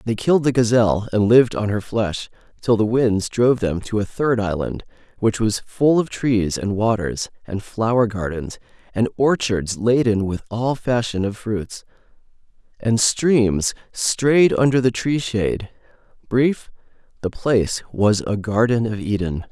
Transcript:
They killed the gazelle and lived on her flesh, till the winds drove them to a third island, which was full of trees and waters, and flower gardens, and orchards laden with all fashion of fruits. And streams strayed under the tree shade. Brief, the place was a Garden of Eden.